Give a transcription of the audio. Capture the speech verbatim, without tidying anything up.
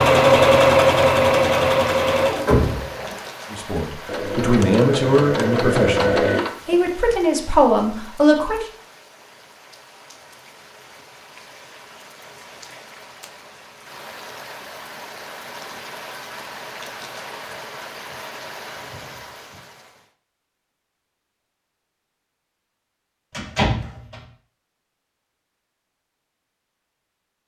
Sport between the amateur and the professional. He would put in his poem a loquacious